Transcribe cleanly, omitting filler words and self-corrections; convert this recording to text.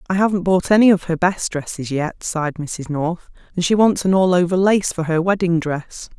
"I haven't bought any of her best dresses yet," sighed Mrs. North, "and she wants an all-over lace for her wedding dress."